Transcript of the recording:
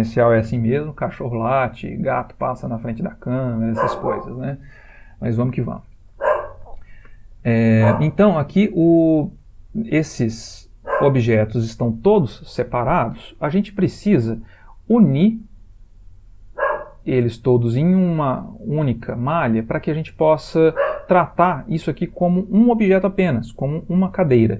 É assim mesmo, cachorro late, gato passa na frente da câmera, essas coisas, né? Mas vamos que vamos. Então aqui esses objetos estão todos separados, a gente precisa unir eles todos em uma única malha para que a gente possa tratar isso aqui como um objeto apenas, como uma cadeira.